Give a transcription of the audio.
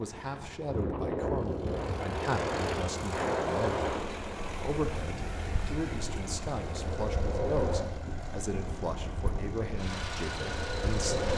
was half shadowed by Carmel and half encrusted by Mary. Overhead, the clear eastern sky was flushed with rose, as it had flushed for Abraham, Jacob, and Esau.